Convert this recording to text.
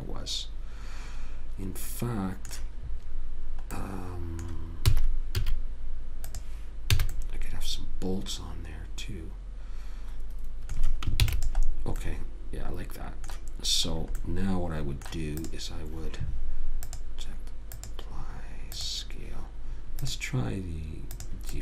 was. In fact, I could have some bolts on there too. Okay, yeah, I like that. So now what I would do is I would check apply scale. Let's try the